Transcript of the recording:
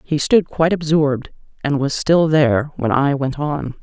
He stood quite absorbed, and was still there when I went on.